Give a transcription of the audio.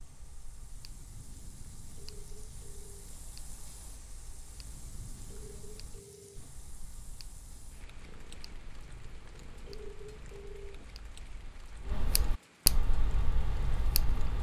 (no speech)